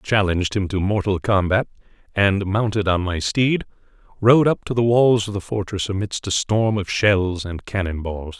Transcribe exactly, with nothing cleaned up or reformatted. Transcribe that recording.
challenged him to mortal combat, and, mounted on my steed, rode up to the walls of the fortress amidst a storm of shells and cannon-balls.